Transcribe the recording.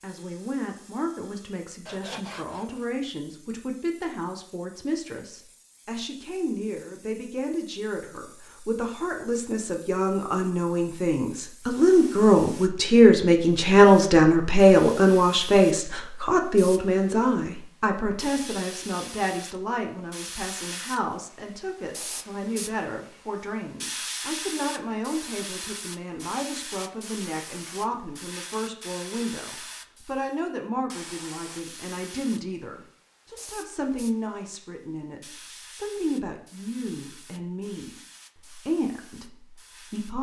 As we went, Margaret was to make suggestions for alterations which would fit the house for its mistress. As she came near, they began to jeer at her with the heartlessness of young, unknowing things. A little girl, with tears making channels down her pale, unwashed face, caught the old man's eye. I protested I had smelled Daddy's Delight when I was passing the house, and took it, till I knew better, for drains. I could not at my own table take the man by the scruff of the neck and drop him from the first-floor window. But I know that Margaret didn't like it, and I didn't either. Just have something nice written in it. Something about you and me. And he